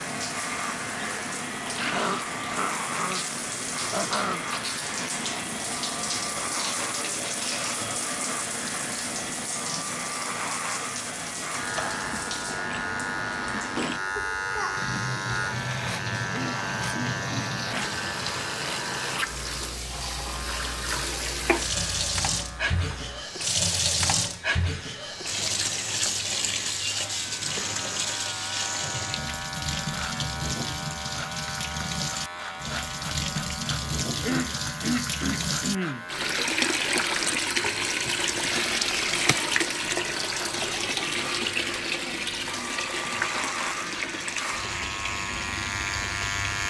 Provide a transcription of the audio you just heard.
(no speech)